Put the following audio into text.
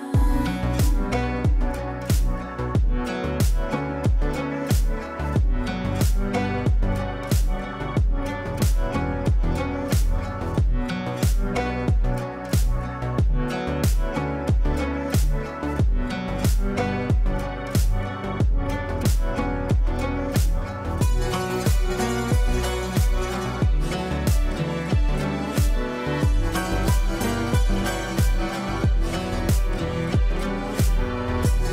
(no speech)